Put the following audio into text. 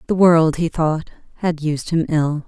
The world, he thought, had used him ill.